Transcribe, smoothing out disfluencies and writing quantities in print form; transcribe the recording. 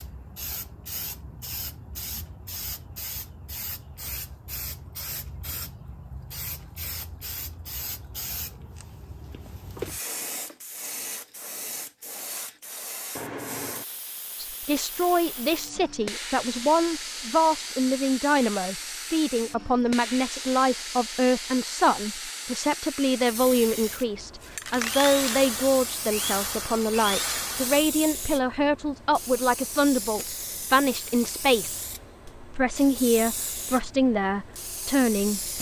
Destroy this city that was one vast and living dynamo, feeding upon the magnetic life of Earth and Sun. Perceptibly their volume increased, as though they gorged themselves upon the light. The radiant pillar hurtled upward like a thunderbolt, vanished in space, pressing here, thrusting there, turning